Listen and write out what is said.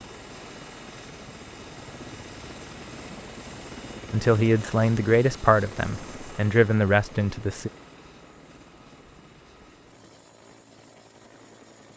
until he had slain the greatest part of them, and driven the rest into the sea.